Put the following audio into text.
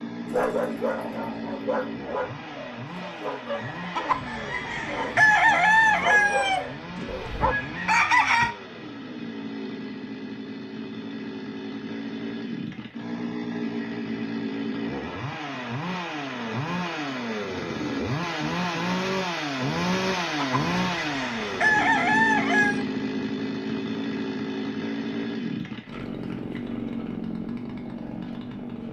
(no speech)